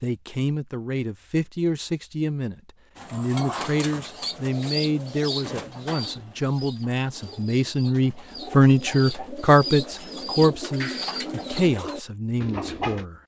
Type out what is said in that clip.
They came at the rate of 50 or 60 a minute, and in the craters they made there was at once a jumbled mass of masonry, furniture, carpets, corpses, a chaos of nameless horror.